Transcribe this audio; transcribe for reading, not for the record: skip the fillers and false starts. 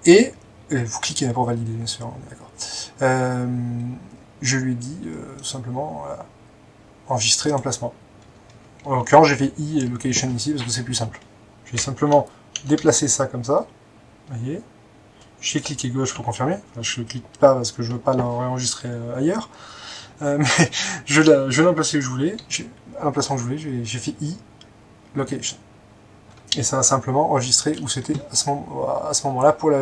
Et vous cliquez pour valider, bien sûr, d'accord. Je lui ai dit simplement enregistrer l'emplacement. En l'occurrence, j'ai fait I et location ici parce que c'est plus simple. J'ai simplement déplacé ça comme ça. Vous voyez. J'ai cliqué gauche pour confirmer. Enfin, je ne clique pas parce que je ne veux pas l'enregistrer ailleurs. Mais je l'ai emplacé où je voulais. À l'emplacement que je voulais, j'ai fait I, location. Et ça a simplement enregistré où c'était à ce moment-là pour la